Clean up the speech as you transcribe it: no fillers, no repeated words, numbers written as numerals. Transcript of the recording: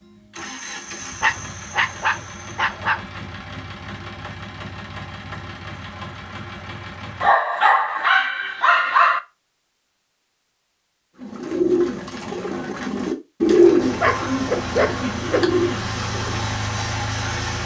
(no speech)